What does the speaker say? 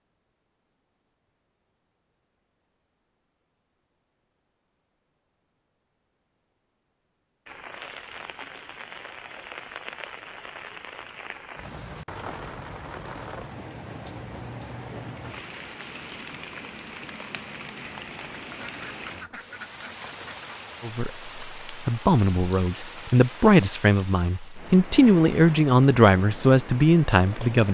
Over abominable roads in the brightest frame of mind, continually urging on the driver so as to be in time for the governor.